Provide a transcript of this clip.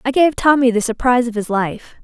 I gave Tommy the surprise of his life.